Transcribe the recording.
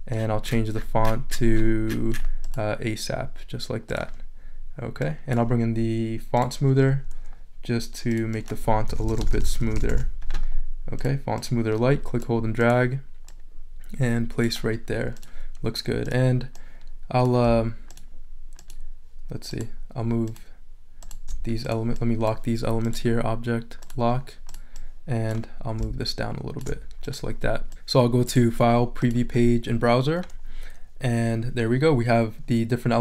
and I'll change the font to ASAP, just like that. Okay, and I'll bring in the font smoother just to make the font a little bit smoother. Okay, font smoother light, click, hold, and drag, and place right there. Looks good. And I'll let's see, I'll move these elements. Let me lock these elements here, object lock, and I'll move this down a little bit, just like that. So I'll go to File, Preview Page in browser, and there we go. We have the different elements